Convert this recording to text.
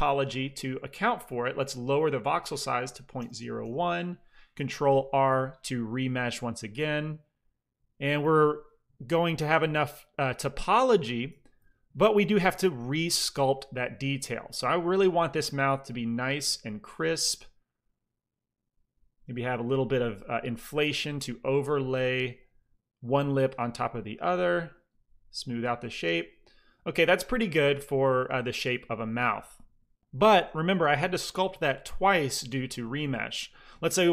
topology to account for it. Let's lower the voxel size to 0.01, Control R to remesh once again. And we're going to have enough topology, but we do have to re-sculpt that detail. So I really want this mouth to be nice and crisp. Maybe have a little bit of inflation to overlay one lip on top of the other. Smooth out the shape. Okay, that's pretty good for the shape of a mouth. But remember, I had to sculpt that twice due to remesh. Let's say